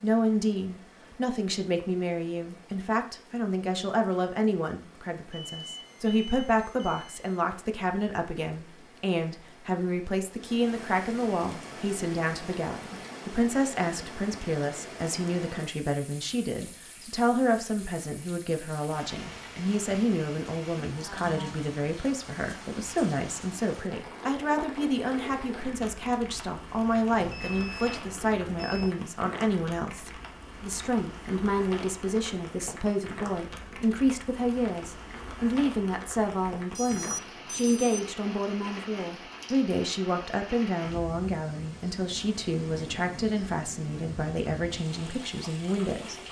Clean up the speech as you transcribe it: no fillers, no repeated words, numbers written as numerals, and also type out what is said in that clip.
"No, indeed. Nothing should make me marry you. In fact, I don't think I shall ever love anyone," cried the princess. So he put back the box and locked the cabinet up again, and, having replaced the key in the crack in the wall, hastened down to the gallery. The princess asked Prince Peerless, as he knew the country better than she did, to tell her of some peasant who would give her a lodging, and he said he knew of an old woman whose cottage would be the very place for her. It was so nice and so pretty. "I had rather be the unhappy Princess Cabbage Stalk all my life than inflict the sight of my ugliness on anyone else." The strength and manly disposition of this supposed boy increased with her years, and leaving that servile employment, she engaged on board a man of war. Every day she walked up and down the long gallery until she too was attracted and fascinated by the ever-changing pictures in the windows.